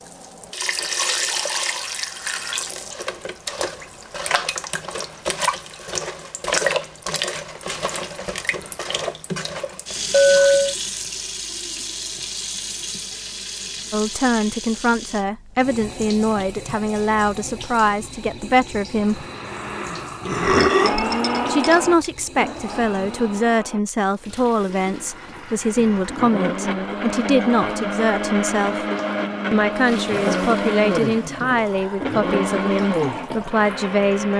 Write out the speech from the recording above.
Will turned to confront her, evidently annoyed at having allowed a surprise to get the better of him. She does not expect a fellow to exert himself at all events, was his inward comment, and he did not exert himself. My country is populated entirely with copies of him, replied Gervaise